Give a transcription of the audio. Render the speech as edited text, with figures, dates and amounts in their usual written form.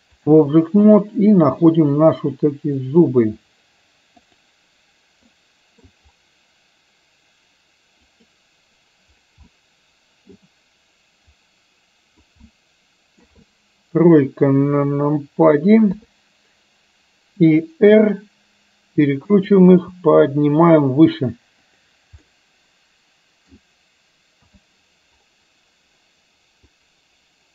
Object-Mode и находим наши вот эти зубы. Тройка на нампаде и R, перекручиваем их, поднимаем выше.